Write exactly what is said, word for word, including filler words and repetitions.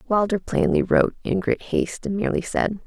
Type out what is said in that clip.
Wilder plainly wrote in great haste and merely said,